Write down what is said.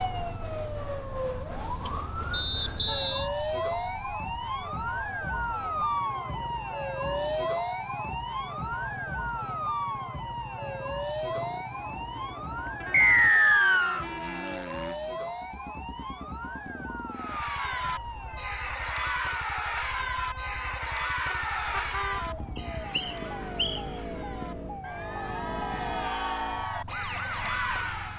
(no speech)